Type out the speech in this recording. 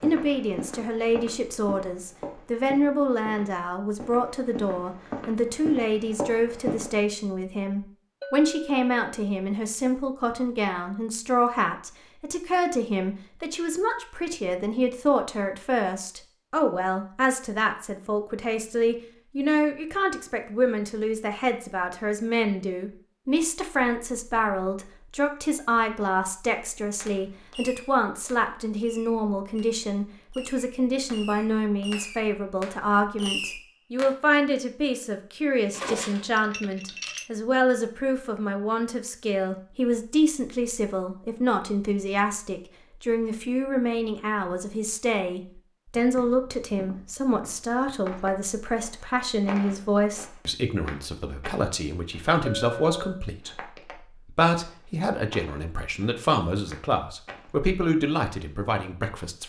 In obedience to her ladyship's orders, the venerable landau was brought to the door, and the two ladies drove to the station with him. When she came out to him in her simple cotton gown and straw hat, it occurred to him that she was much prettier than he had thought her at first. "Oh, well, as to that," said Fulkwood hastily, "you know, you can't expect women to lose their heads about her as men do." Mr. Francis Barold dropped his eyeglass dexterously and at once slapped into his normal condition, which was a condition by no means favourable to argument. "You will find it a piece of curious disenchantment, as well as a proof of my want of skill." He was decently civil, if not enthusiastic, during the few remaining hours of his stay. Denzil looked at him, somewhat startled by the suppressed passion in his voice. His ignorance of the locality in which he found himself was complete. But he had a general impression that farmers, as a class, were people who delighted in providing breakfasts